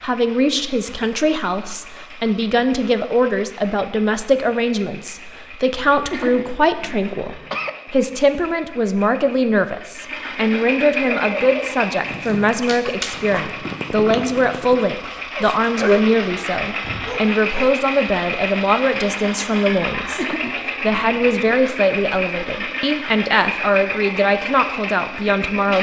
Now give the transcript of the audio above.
having reached his country house and begun to give orders about domestic arrangements, the Count grew quite tranquil. His temperament was markedly nervous, and rendered him a good subject for mesmeric experiment. The legs were at full length, the arms were nearly so, and reposed on the bed at a moderate distance from the loins. The head was very slightly elevated. E and F are agreed that I cannot hold out beyond tomorrow